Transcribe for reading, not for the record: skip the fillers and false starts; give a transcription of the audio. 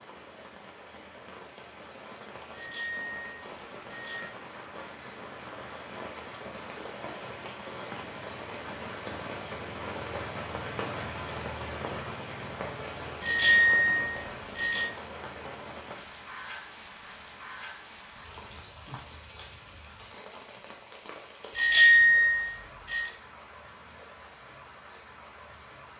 (no speech)